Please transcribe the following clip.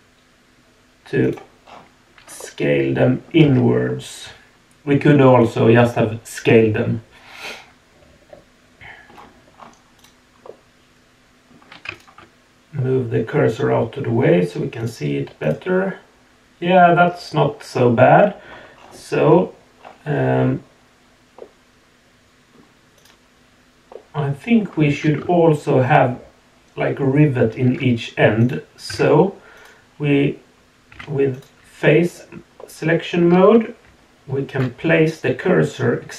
to scale them inwards. We could also just have scaled them. Move the cursor out of the way so we can see it better. Yeah, that's not so bad. So I think we should also have like a rivet in each end. So we, with face selection mode, we can place the cursor